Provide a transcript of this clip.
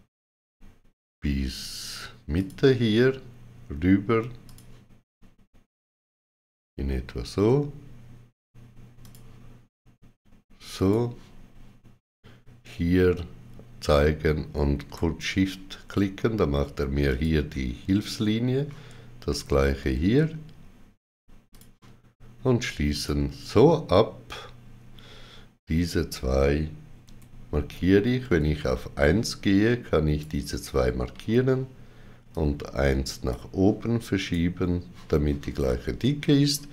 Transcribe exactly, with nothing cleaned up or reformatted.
bis Mitte hier rüber, in etwa so, so, hier zeigen und kurz Shift klicken, dann macht er mir hier die Hilfslinie, das gleiche hier und schließen so ab. Diese zwei markiere ich, wenn ich auf eins gehe, kann ich diese zwei markieren und eins nach oben verschieben, damit die gleiche Dicke ist.